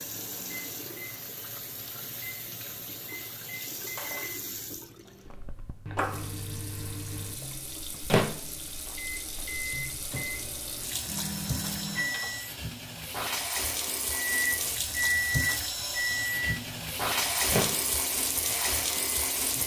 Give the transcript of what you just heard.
(no speech)